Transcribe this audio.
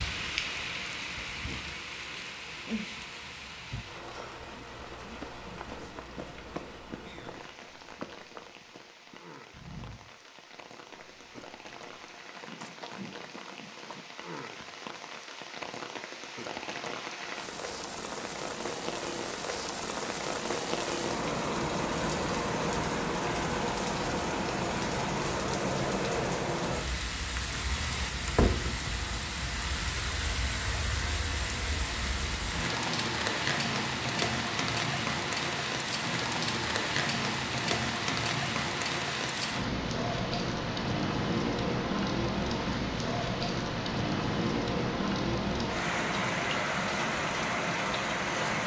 (no speech)